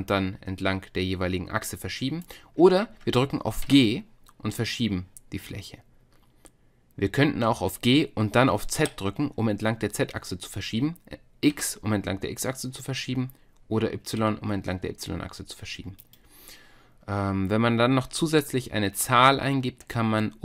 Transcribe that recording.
und dann entlang der jeweiligen Achse verschieben. Oder wir drücken auf G und verschieben die Fläche. Wir könnten auch auf G und dann auf Z drücken, um entlang der Z-Achse zu verschieben, X, um entlang der X-Achse zu verschieben oder Y, um entlang der Y-Achse zu verschieben. Wenn man dann noch zusätzlich eine Zahl eingibt, kann man